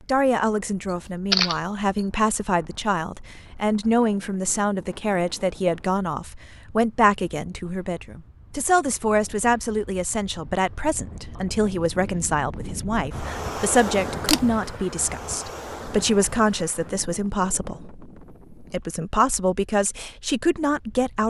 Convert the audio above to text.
Darya Alexandrovna, meanwhile, having pacified the child, and knowing from the sound of the carriage that he had gone off, went back again to her bedroom. To sell this forest was absolutely essential, but at present, until he was reconciled with his wife, the subject could not be discussed. But she was conscious that this was impossible. It was impossible because she could not get out